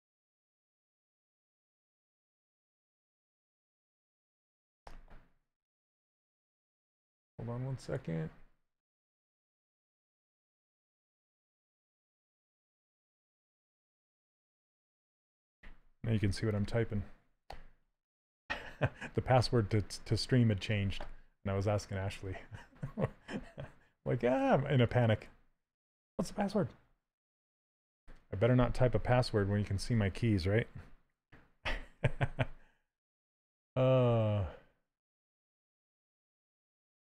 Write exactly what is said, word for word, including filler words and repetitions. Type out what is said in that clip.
Hold on one second. Now you can see what I'm typing. The password to, to stream had changed, and I was asking Ashley. Like, ah, I'm in a panic. What's the password? I better not type a password when you can see my keys, right? uh,